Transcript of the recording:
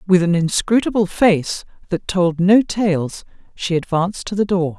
With an inscrutable face that told no tales, she advanced to the door.